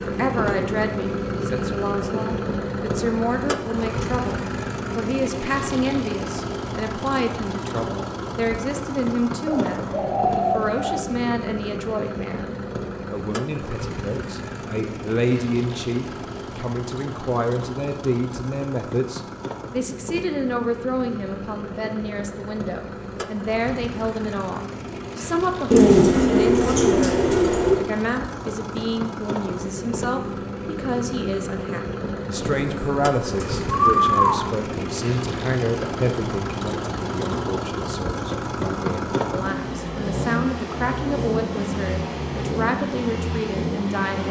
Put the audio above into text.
"For ever I dread me," said Sir Launcelot, "that Sir Mordred will make trouble, for he is passing envious, and applieth him to trouble. There existed in him two men, the ferocious man and the adroit man." "A woman in petticoats, a lady in chief, coming to inquire into their deeds and their methods." They succeeded in overthrowing him upon the bed nearest the window, and there they held him in awe. To sum up the whole, and in one word, Gamin is a being who amuses himself because he is unhappy. The strange paralysis of which I have spoken seemed to hang over everything connected with the unfortunate souls who come near. Alas, when the sound of the cracking of a whip was heard, which rapidly retreated and died away,